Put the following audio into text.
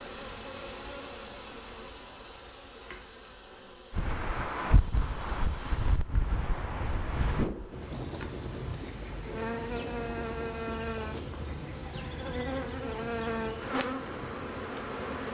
(no speech)